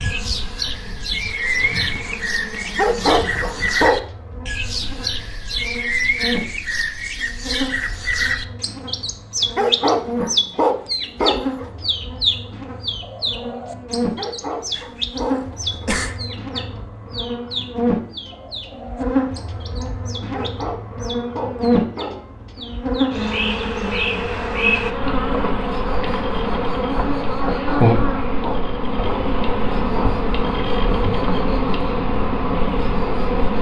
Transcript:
(no speech)